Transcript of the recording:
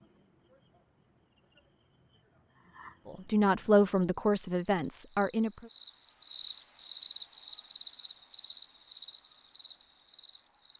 do not flow from the course of events are inappropriate.